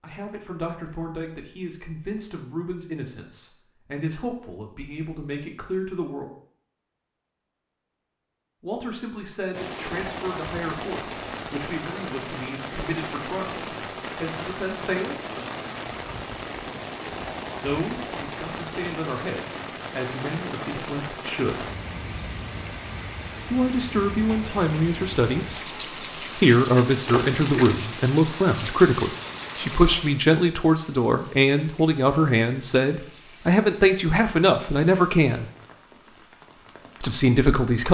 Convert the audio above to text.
I have it from Dr. Thorndyke that he is convinced of Reuben's innocence, and is hopeful of being able to make it clear to the world. Walter simply said, transferred to higher court, which we agreed was to mean committed for trial. Has the defense failed? No, we've got to stand on our head, as men of intellect should. Do I disturb you untimely at your studies? Here, our visitor entered the room and looked round critically. She pushed me gently towards the door and, holding out her hand, said, I haven't thanked you half enough, and I never can. I've seen difficulties